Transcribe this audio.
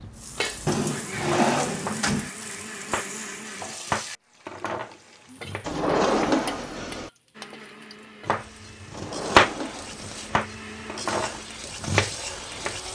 (no speech)